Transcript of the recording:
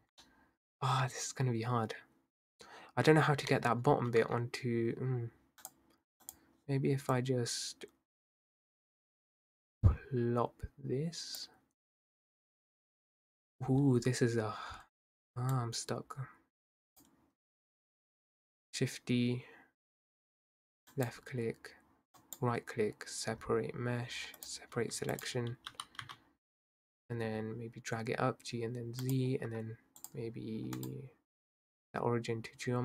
Ah, this is going to be hard. I don't know how to get that bottom bit onto... Maybe if I just plop this. Ooh, this is a... I'm stuck. Shifty, left click, right click, separate mesh, separate selection, and then maybe drag it up, G and then Z, and then maybe that origin to geometry.